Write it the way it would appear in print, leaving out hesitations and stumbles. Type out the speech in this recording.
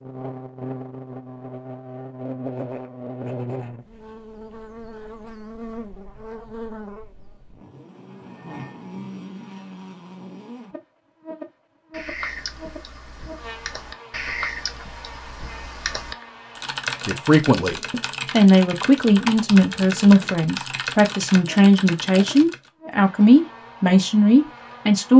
Frequently. And they were quickly intimate personal friends, practicing transmutation, alchemy, masonry, and story.